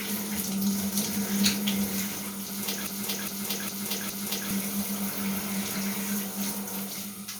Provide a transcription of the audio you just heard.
(no speech)